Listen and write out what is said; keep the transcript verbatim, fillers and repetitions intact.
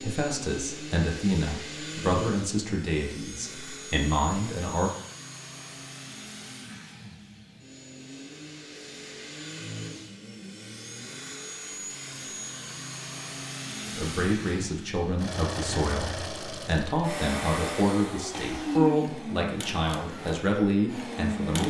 Hephaestus and Athena, brother and sister deities, in mind and art. A brave race of children of the soil, and taught them how to order the state. Hurled like a child as readily and for the most